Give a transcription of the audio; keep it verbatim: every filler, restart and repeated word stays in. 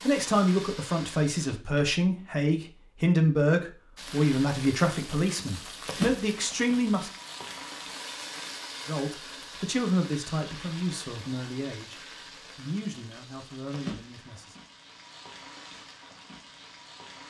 The next time you look at the front faces of Pershing, Haig, Hindenburg, or even that of your traffic policeman, note the extremely mus- result. For children of this type become useful at an early age, and usually know how to learn even if necessary.